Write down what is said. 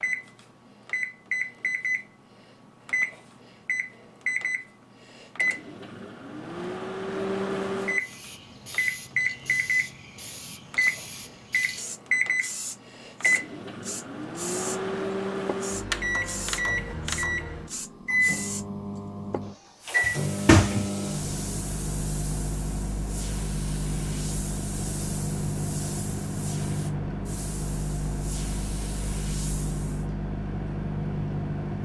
(no speech)